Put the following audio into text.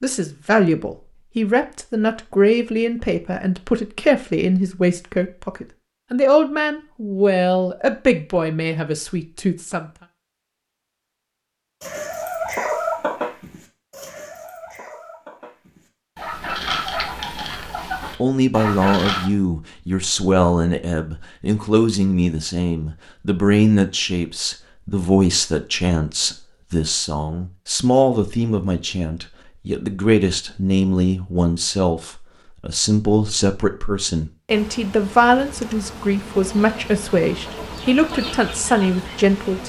This is valuable." He wrapped the nut gravely in paper and put it carefully in his waistcoat pocket. And the old man, well, a big boy may have a sweet tooth sometimes. Only by law of you, your swell and ebb, enclosing me the same, the brain that shapes, the voice that chants this song. Small the theme of my chant, yet the greatest, namely oneself, a simple, separate person. Indeed, the violence of his grief was much assuaged. He looked at Tant Sunny with gentle